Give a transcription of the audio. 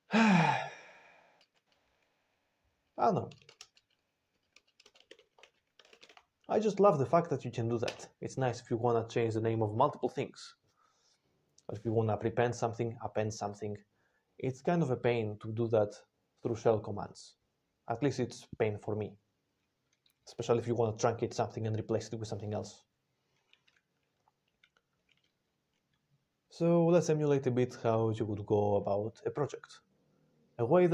I don't know. I just love the fact that you can do that. It's nice if you want to change the name of multiple things. But if you want to prepend something, append something, it's kind of a pain to do that through shell commands. At least it's pain for me. Especially if you want to truncate something and replace it with something else. So let's emulate a bit how you would go about a project. A way